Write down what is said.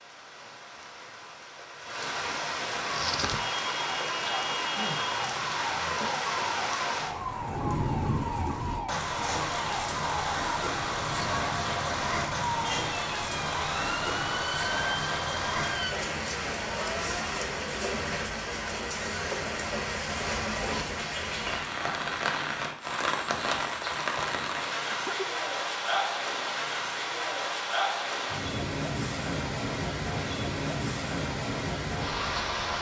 (no speech)